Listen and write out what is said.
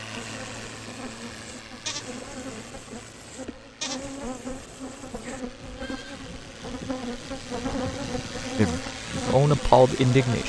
With own appalled indignation,